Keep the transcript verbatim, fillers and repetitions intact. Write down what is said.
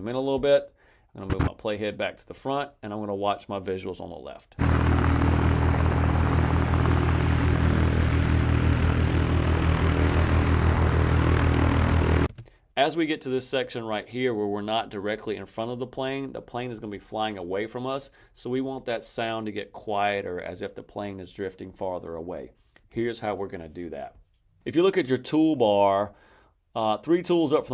in a little bit. I'm going to move my playhead back to the front, and I'm going to watch my visuals on the left. As we get to this section right here where we're not directly in front of the plane, the plane is going to be flying away from us, so we want that sound to get quieter as if the plane is drifting farther away. Here's how we're going to do that. If you look at your toolbar, uh, three tools up from